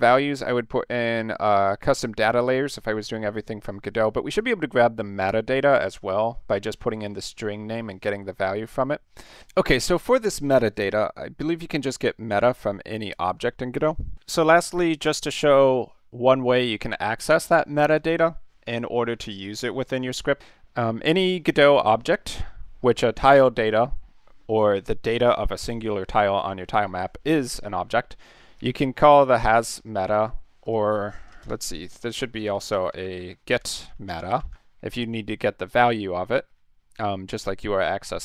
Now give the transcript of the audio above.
values, I would put in custom data layers if I was doing everything from Godot, but we should be able to grab the metadata as well by just putting in the string name and getting the value from it. Okay, so for this metadata, I believe you can just get meta from any object in Godot. So lastly, just to show one way you can access that metadata in order to use it within your script, any Godot object, which a tile data or the data of a singular tile on your tile map is an object, you can call the has meta, or let's see, there should be also a get meta if you need to get the value of it, just like you are accessing